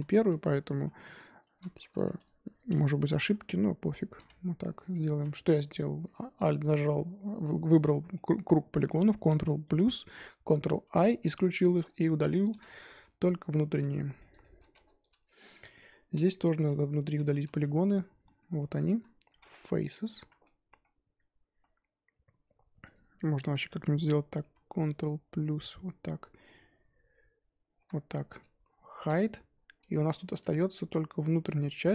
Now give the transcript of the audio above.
первый, поэтому, типа, может быть ошибки, но пофиг. Вот так сделаем. Что я сделал? Alt зажал, выбрал круг полигонов, Ctrl+, Ctrl+I, исключил их и удалил только внутренние. Здесь тоже надо внутри удалить полигоны. Вот они. Faces. Можно вообще как-нибудь сделать так. Ctrl+, вот так. Вот так. Hide. И у нас тут остается только внутренняя часть.